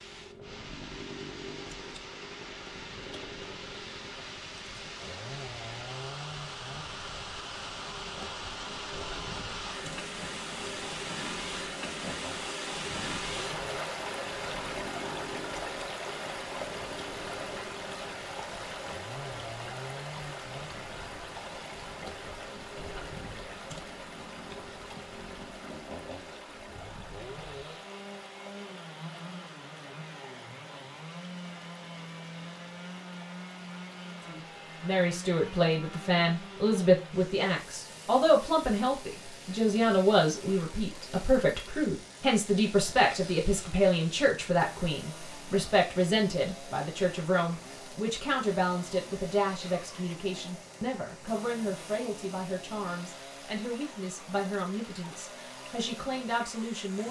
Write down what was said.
Mary Stuart played with the fan, Elizabeth with the axe. Although plump and healthy, Josiana was, we repeat, a perfect prude. Hence the deep respect of the Episcopalian Church for that queen, respect resented by the Church of Rome, which counterbalanced it with a dash of excommunication, never covering her frailty by her charms, and her weakness by her omnipotence, has she claimed absolution more